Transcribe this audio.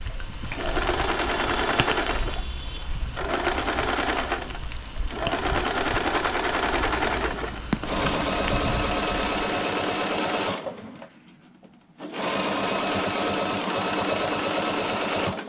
(no speech)